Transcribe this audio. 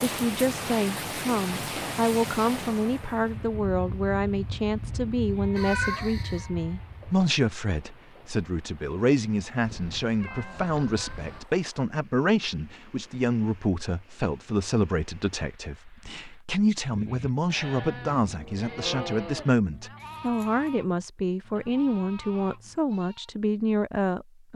If you just say, "Come," I will come from any part of the world where I may chance to be when the message reaches me. Monsieur Fred, said Rouletabille, raising his hat and showing the profound respect based on admiration which the young reporter felt for the celebrated detective. Can you tell me whether Monsieur Robert Darzac is at the chateau at this moment? How hard it must be for anyone to want so much to be near